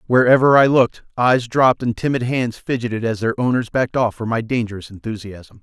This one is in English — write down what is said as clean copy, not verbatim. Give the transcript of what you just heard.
Wherever I looked, eyes dropped and timid hands fidgeted as their owners backed off from my dangerous enthusiasm.